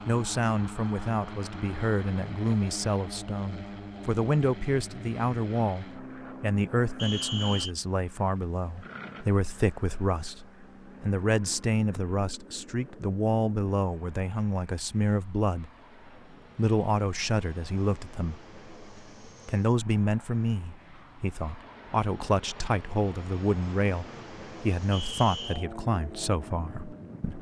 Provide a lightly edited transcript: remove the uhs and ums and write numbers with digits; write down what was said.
No sound from without was to be heard in that gloomy cell of stone, for the window pierced the outer wall, and the earth and its noises lay far below. They were thick with rust, and the red stain of the rust streaked the wall below where they hung like a smear of blood. Little Otto shuddered as he looked at them. "Can those be meant for me?" he thought. Otto clutched tight hold of the wooden rail. He had no thought that he had climbed so far.